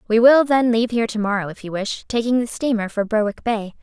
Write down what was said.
We will then leave here tomorrow if you wish, taking the steamer for Berwick Bay.